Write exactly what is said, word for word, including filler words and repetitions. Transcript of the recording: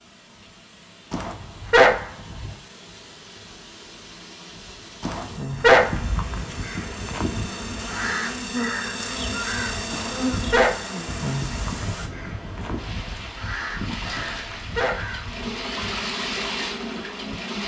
(no speech)